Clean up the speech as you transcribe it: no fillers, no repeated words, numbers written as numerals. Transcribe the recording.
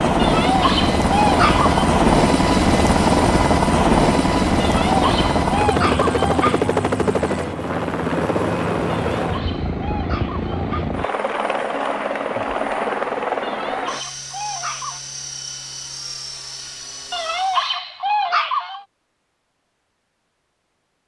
(no speech)